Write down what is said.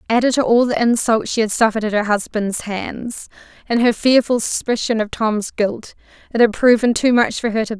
added to all the insults she had suffered at her husband's hands, and her fearful suspicion of Tom's guilt. It had proven too much for her to